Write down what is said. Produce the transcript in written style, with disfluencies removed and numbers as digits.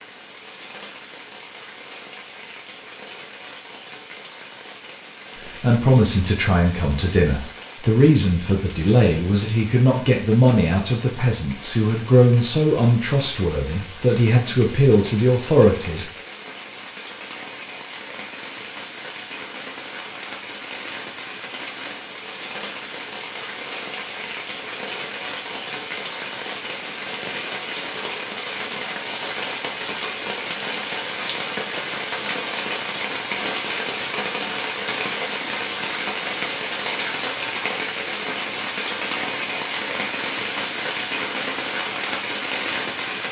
and promising to try and come to dinner. The reason for the delay was that he could not get the money out of the peasants, who had grown so untrustworthy that he had to appeal to the authorities.